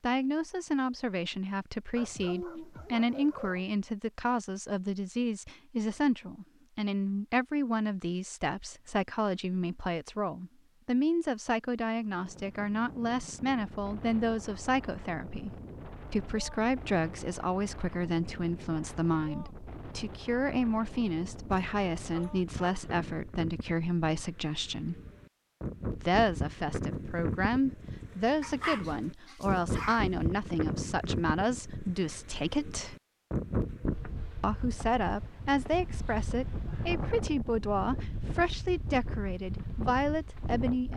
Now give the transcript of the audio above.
Diagnosis and observation have to precede, and an inquiry into the causes of the disease is essential, and in every one of these steps, psychology may play its role. The means of psychodiagnostic are not less manifold than those of psychotherapy. To prescribe drugs is always quicker than to influence the mind. To cure a morphinist by hyoscine needs less effort than to cure him by suggestion. There's a festive program. There's a good one, or else I know nothing of such matters. Deuce take it. Who set up, as they express it, a pretty boudoir, freshly decorated, violet, ebony,